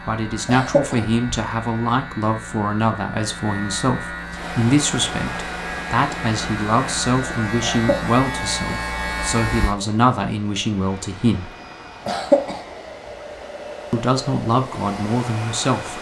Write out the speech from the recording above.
but it is natural for him to have a like love for another as for himself, in this respect, that as he loves self in wishing well to self, so he loves another in wishing well to him. Who does not love God more than himself,